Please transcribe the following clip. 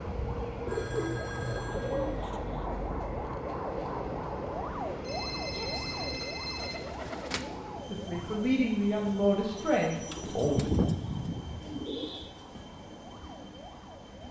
Just wait for reading me. I'm Lord Astray. Oh.